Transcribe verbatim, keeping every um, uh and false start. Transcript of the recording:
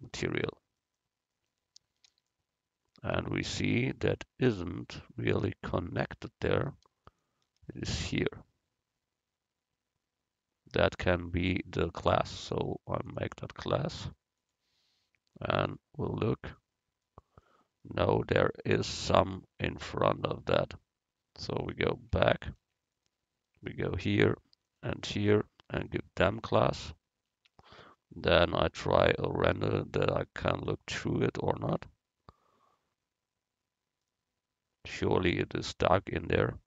material. And we see that isn't really connected there. It is here. That can be the class. So I'll make that class. And we'll look. No, there is some in front of that. So we go back. We go here and here and give them class. Then I try a render that I can look through it or not. Surely it is dark in there.